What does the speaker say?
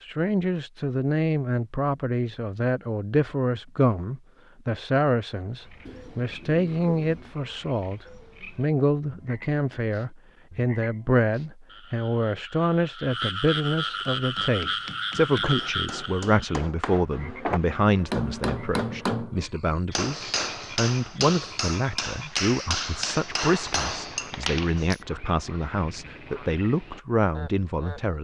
Strangers to the name and properties of that odoriferous gum, the Saracens, mistaking it for salt, mingled the camphor in their bread, and were astonished at the bitterness of the taste. Several coaches were rattling before them, and behind them as they approached, Mr. Bounderby's, and one of the latter drew up with such briskness, as they were in the act of passing the house, that they looked round involuntarily.